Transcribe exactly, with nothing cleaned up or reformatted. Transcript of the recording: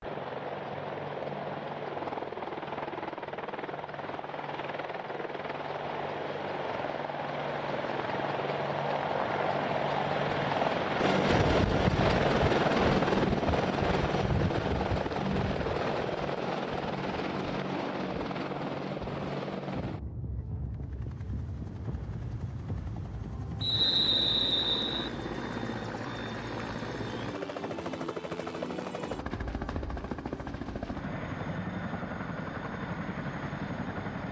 (no speech)